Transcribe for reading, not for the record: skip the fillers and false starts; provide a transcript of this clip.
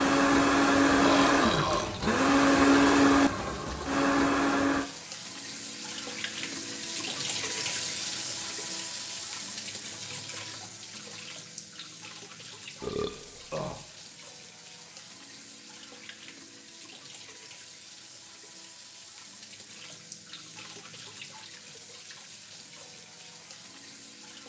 (no speech)